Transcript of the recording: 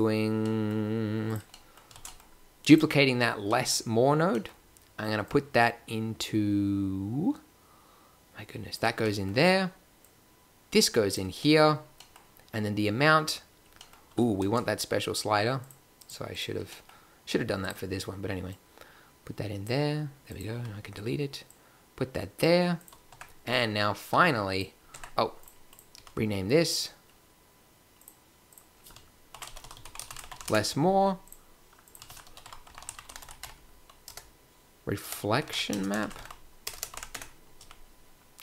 duplicating that less more node. I'm going to put that into, my goodness, that goes in there. This goes in here. And then the amount, ooh, we want that special slider. So I should have done that for this one. But anyway, put that in there. There we go. I can delete it. Put that there. And now finally, oh, rename this. Less more. Reflection map.